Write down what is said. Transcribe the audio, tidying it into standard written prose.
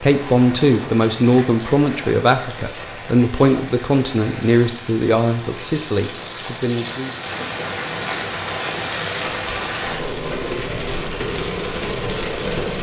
Cape Bon too, the most northern promontory of Africa, and the point of the continent nearest to the island of Sicily, had been reduced.